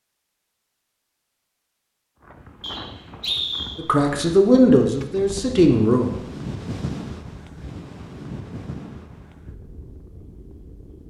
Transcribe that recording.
The cracks of the windows of their sitting room.